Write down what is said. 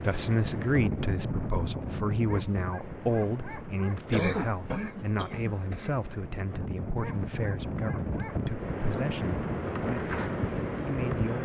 Festinus agreed to this proposal, for he was now old and in feeble health, and not able himself to attend to the important affairs of government. To possession of Mycah, he made the old